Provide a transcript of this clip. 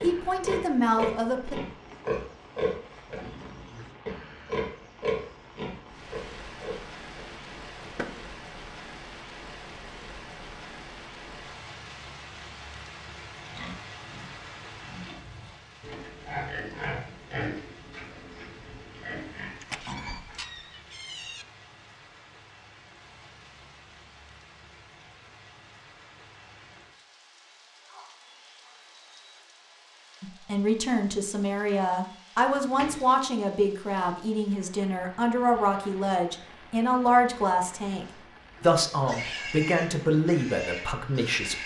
He pointed at the mouth of the pit. And returned to Samaria. I was once watching a big crab eating his dinner under a rocky ledge in a large glass tank. Thus I began to believe at the pugnacious